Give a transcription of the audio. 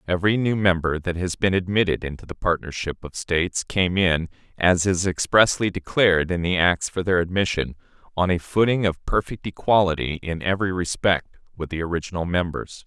Every new member that has been admitted into the partnership of states came in, as is expressly declared in the acts for their admission, on a footing of perfect equality in every respect with the original members.